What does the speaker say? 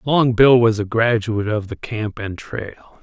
Long Bill was a graduate of the camp and trail.